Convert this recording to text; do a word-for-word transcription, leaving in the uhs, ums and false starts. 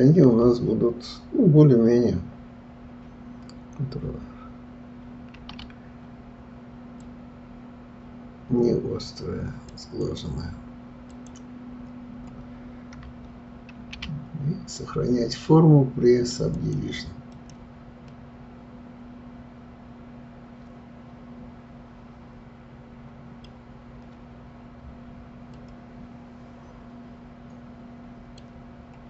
Деньги у вас будут, ну, более-менее. Не острые, сглаженные. И сохранять форму при Subdivision.